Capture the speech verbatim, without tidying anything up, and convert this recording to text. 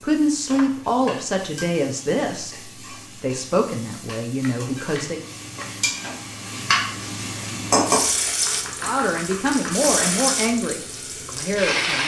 couldn't sleep all of such a day as this. They spoke in that way, you know, because they louder and becoming more and more angry. Here